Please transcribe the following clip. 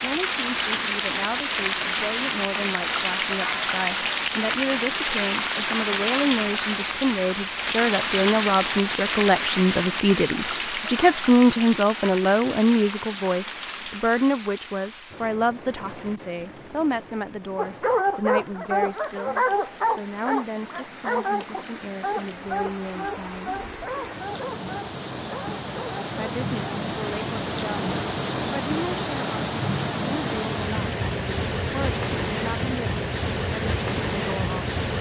The only clue seemed to be that now they faced a brilliant northern light flashing up the sky, and that either this appearance or some of the wailing noise from Dipton Road had stirred up Daniel Robson's recollections of a sea ditty, which he kept singing to himself in a low, unmusical voice, the burden of which was, "For I love the tossing say." Phil met them at the door. The night was very still, though now and then crisp sounds from the distant air sounded very near and silent. "My business is for Lakewater Gum, but you may share ours as soon as they will turn up. Words have not been written, but everything can go along."